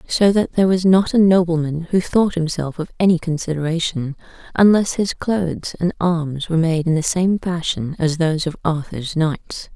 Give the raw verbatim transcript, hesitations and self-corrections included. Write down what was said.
so that there was not a nobleman who thought himself of any consideration, unless his clothes and arms were made in the same fashion as those of Arthur's knights.